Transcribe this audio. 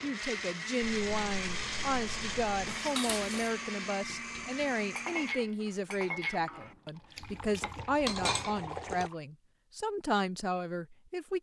You take a genuine, honest-to-God, homo-American bus, and there ain't anything he's afraid to tackle. Because I am not fond of traveling. Sometimes, however, if we